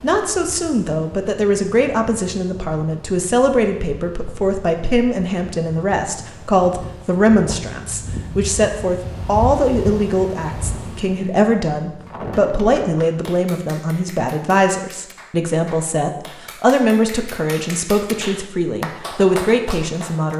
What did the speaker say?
Not so soon, though, but that there was a great opposition in the Parliament to a celebrated paper put forth by Pym and Hampden and the rest, called the Remonstrance, which set forth all the illegal acts the king had ever done, but politely laid the blame of them on his bad advisers. An example set, other members took courage and spoke the truth freely, though with great patience and moderation.